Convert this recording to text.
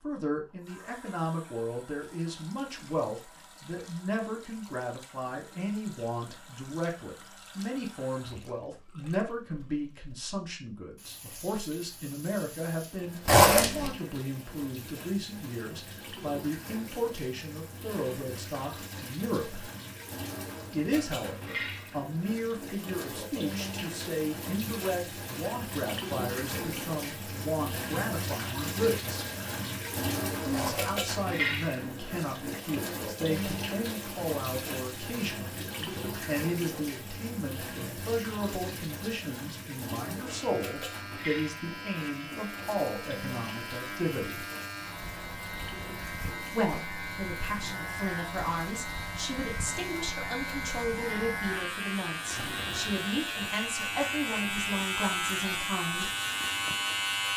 Further, in the economic world, there is much wealth that never can gratify any want directly. Many forms of wealth never can be consumption goods. The horses in America have been remarkably improved in recent years by the importation of thoroughbred stock to Europe. It is, however, a mere figure of speech to say indirect want gratifiers become want gratifying goods. These outside of men cannot refute this. They can only call out or occasionally, and it is the attainment of pleasurable conditions in mind or soul that is the aim of all economic activity. Well, with a passionate fling of her arms, she would extinguish her uncontrollable little beetle for the nonce. She would meet and answer every one of his long glances in kind.